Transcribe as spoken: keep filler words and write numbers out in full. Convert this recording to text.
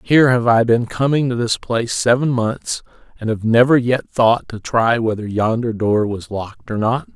Here have I been coming to this place seven months, and have never yet thought to try whether yonder door was locked or not.